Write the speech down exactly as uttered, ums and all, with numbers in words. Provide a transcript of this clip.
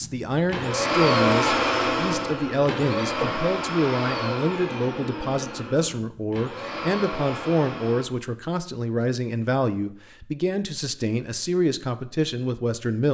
The iron and steel mills east of the Alleghenies, compelled to rely on limited local deposits of Bessemer ore and upon foreign ores which were constantly rising in value, began to sustain a serious competition with Western mills.